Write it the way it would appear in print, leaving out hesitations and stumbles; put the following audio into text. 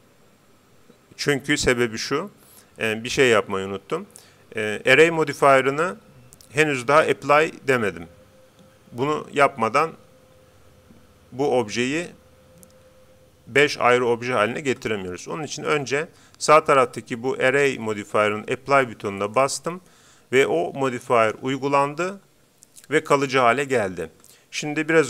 Çünkü sebebi şu, bir şey yapmayı unuttum. Array modifier'ını henüz daha apply demedim. Bunu yapmadan bu objeyi 5 ayrı obje haline getiremiyoruz. Onun için önce sağ taraftaki bu array modifier'ın apply butonuna bastım ve o modifier uygulandı ve kalıcı hale geldi. Şimdi biraz